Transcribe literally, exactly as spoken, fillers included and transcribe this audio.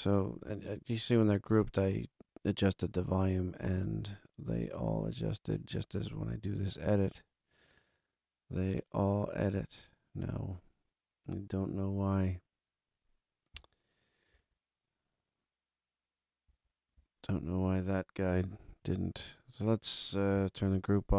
So uh, you see when they're grouped, I adjusted the volume and they all adjusted just as when I do this edit. They all edit. Now, I don't know why. Don't know why that guy didn't. So let's uh, turn the group off.